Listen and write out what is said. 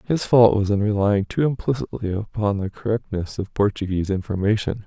His fault was in relying too implicitly upon the correctness of Portuguese information.